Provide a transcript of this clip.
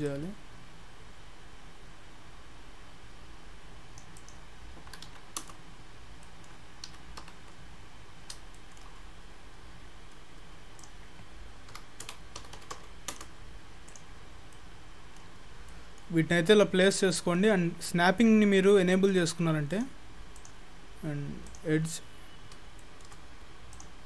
చేయాలి. వీటిని అయితే ఇలా ప్లేస్ చేసుకోండి. అండ్ స్నాపింగ్ని మీరు ఎనేబుల్ చేసుకున్నారంటే అండ్ ఎడ్జ్